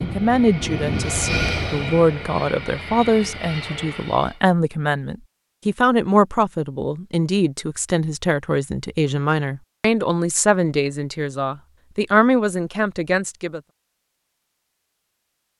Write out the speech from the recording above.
and commanded Judah to seek the Lord God of their fathers and to do the law and the commandment. He found it more profitable, indeed, to extend his territories into Asia Minor. He reigned only 7 days in Tirzah. The army was encamped against Gibbethon.